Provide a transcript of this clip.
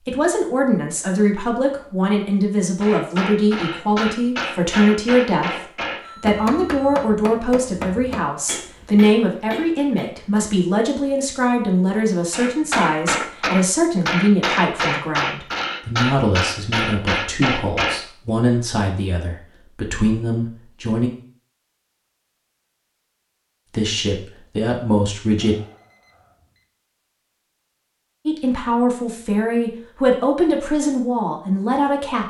It was an ordinance of the Republic, one and indivisible, of liberty, equality, fraternity, or death, that on the door or doorpost of every house, the name of every inmate must be legibly inscribed in letters of a certain size at a certain convenient height from the ground. The Nautilus is made up of 2 hulls, one inside the other, between them joining this ship the utmost rigid and powerful fairy who had opened a prison wall and let out a captive